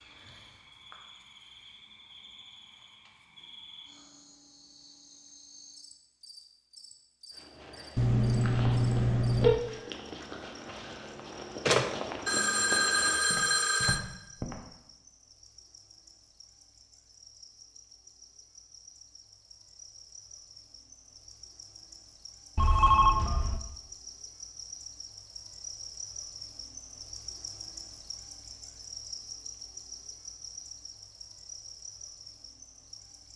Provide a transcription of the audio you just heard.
(no speech)